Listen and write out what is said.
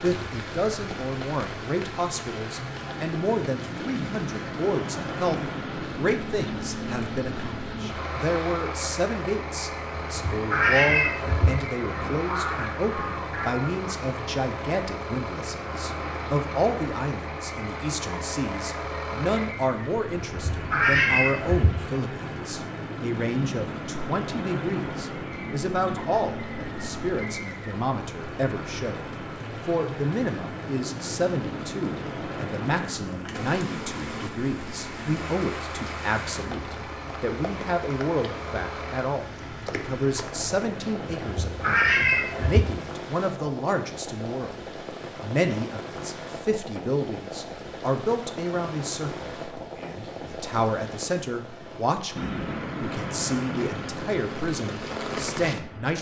with a dozen or more great hospitals and more than 300 boards of health, great things have been accomplished. There were 7 gates in this old wall, and they were closed and opened by means of gigantic windlasses. Of all the islands in the eastern seas, none are more interesting than our own Philippines. A range of 20 degrees is about all that the spirits in the thermometer ever show, for the minimum is 72 and the maximum 92 degrees. We owe it to absolute that we have a world craft at all. It covers 17 acres of ground, making it one of the largest in the world. Many of its 50 buildings are built around a circle, and the tower at the center, watchmen, who can see the entire prison, stand night